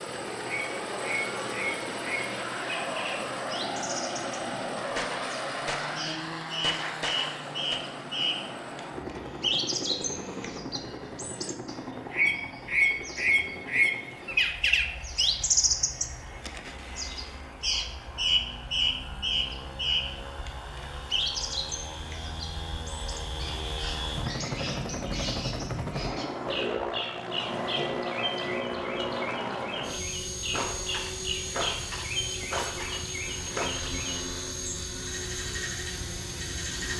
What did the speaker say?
(no speech)